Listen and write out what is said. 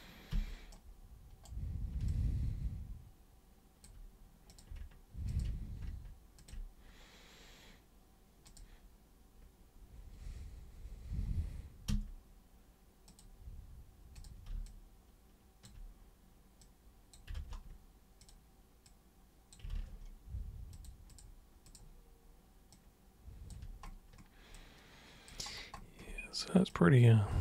So that's pretty